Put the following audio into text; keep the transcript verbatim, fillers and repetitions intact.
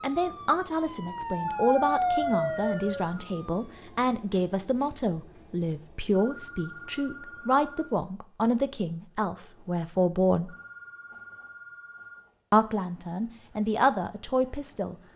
And then Aunt Allison explained all about King Arthur and his round table and gave us the motto: live pure, speak truth, right the wrong, honor the king, else wherefore born. Arc lantern and the other a toy pistol